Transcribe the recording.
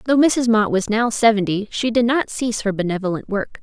Though Mrs. Mott was now 70, she did not cease her benevolent work.